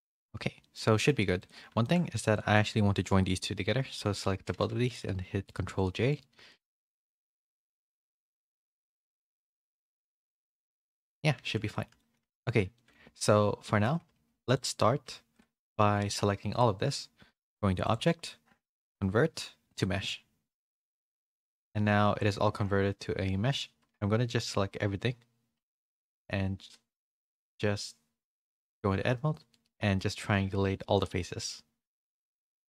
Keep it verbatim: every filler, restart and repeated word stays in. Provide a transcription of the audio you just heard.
Okay, so should be good. One thing is that I actually want to join these two together. So select the both of these and hit Control J. Yeah, should be fine. Okay, so for now, let's start by selecting all of this, going to Object, Convert to Mesh. And now it is all converted to a mesh. I'm going to just select everything and just go into Edit Mode and just triangulate all the faces.